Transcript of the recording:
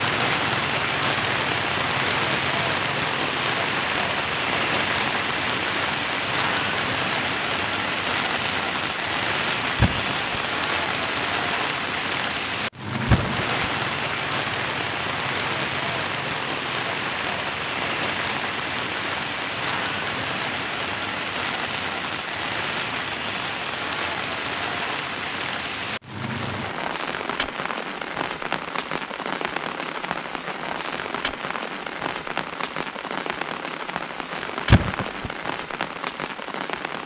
(no speech)